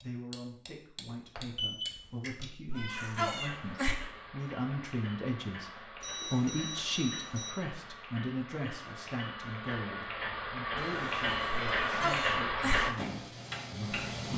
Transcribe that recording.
They were on thick white paper of a peculiar shade of whiteness, with untrimmed edges. On each sheet a crest and an address were stamped in gold, and all the sheets bore the same shape and sign, Mark.